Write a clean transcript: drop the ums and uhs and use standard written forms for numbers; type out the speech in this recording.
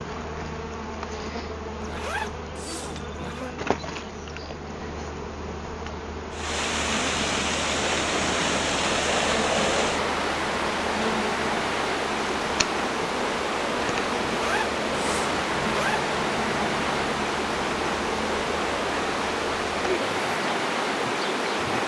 (no speech)